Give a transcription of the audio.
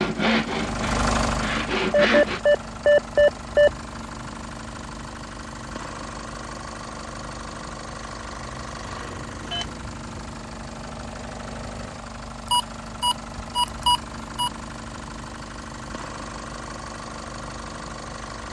(no speech)